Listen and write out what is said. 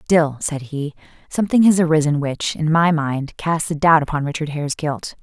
"Dill," said he, "something has arisen which, in my mind, casts a doubt upon Richard Hare's guilt.